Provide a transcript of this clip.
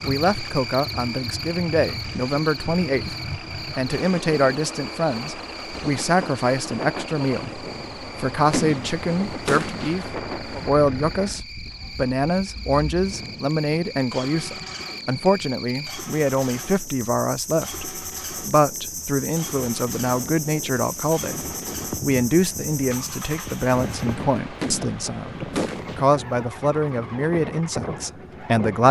We left Coca on Thanksgiving Day, November 28th, and to imitate our distant friends, we sacrificed an extra meal. Fricasseed chicken, jerked beef, boiled yuccas, bananas, oranges, lemonade, and guayusa. Unfortunately, we had only 50 varas left, but through the influence of the now good-natured alcalde, we induced the Indians to take the balance in coin, whistling sound, caused by the fluttering of myriad insects and the